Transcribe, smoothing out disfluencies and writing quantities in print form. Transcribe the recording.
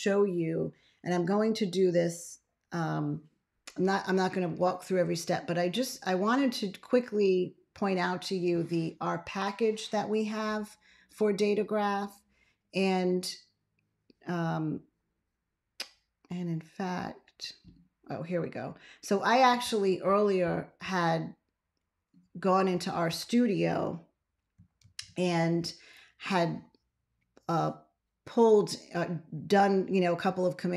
show you, and I'm going to do this. I'm not going to walk through every step, but I wanted to quickly point out to you our package that we have for Datagraph, and in fact, oh, here we go. So I actually earlier had gone into RStudio and had pulled, done, a couple of commands